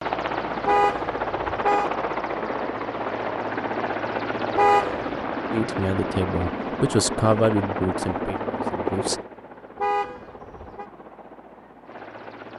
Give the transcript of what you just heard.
Eat near the table, which was covered with books and papers and gifts.